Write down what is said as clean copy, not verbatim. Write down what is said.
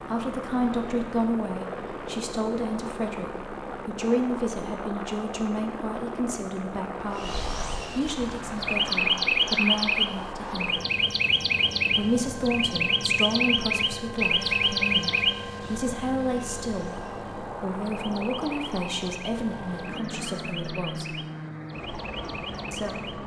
After the kind doctor had gone away, she stole down to Frederick, who during the visit had been adjured to remain quietly concealed in the back parlour, usually Dixon's bedroom, but now given up to him. When Mrs. Thornton, strong and prosperous with life, came in, Mrs. Hale lay still, although from the look on her face she was evidently conscious of who it was. "Sir,"